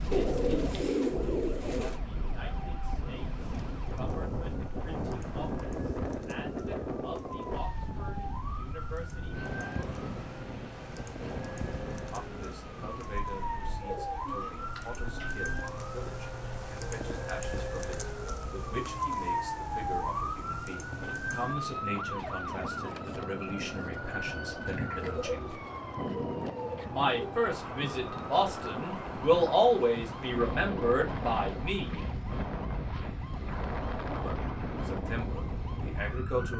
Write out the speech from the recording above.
It's true that the United States government printing office and of the Oxford University Press. After this, the cultivator proceeds to the Otterskil village and fetches ashes from it, with which he makes the figure of a human being. The calmness of nature contrasted with the revolutionary passions then belching. My first visit to Boston will always be remembered by me. Hoover, September. The agricultural